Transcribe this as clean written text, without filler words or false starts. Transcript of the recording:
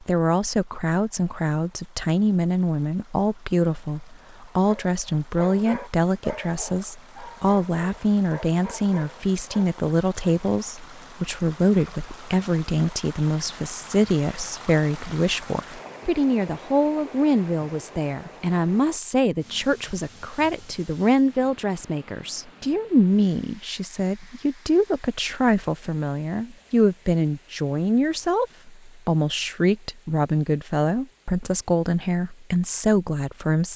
There were also crowds and crowds of tiny men and women, all beautiful, all dressed in brilliant, delicate dresses, all laughing or dancing or feasting at the little tables, which were loaded with every dainty the most fastidious fairy could wish for. Pretty near the whole of Wrenville was there, and I must say the church was a credit to the Wrenville dressmakers. "Dear me," she said, "you do look a trifle familiar. You have been enjoying yourself?" almost shrieked Robin Goodfellow, Princess Goldenhair, and so glad for himself.